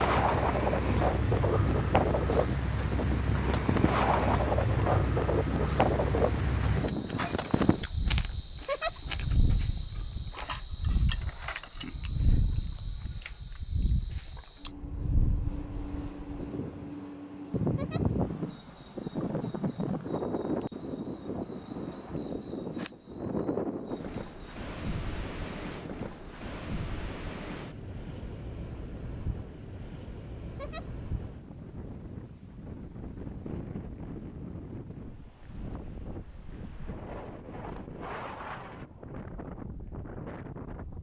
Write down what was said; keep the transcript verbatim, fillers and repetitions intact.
(no speech)